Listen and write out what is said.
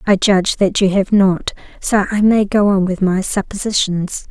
I judge that you have not, so I may go on with my suppositions.